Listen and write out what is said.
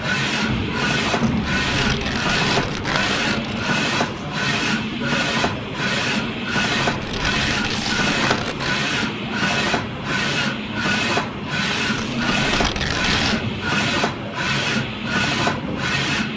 (no speech)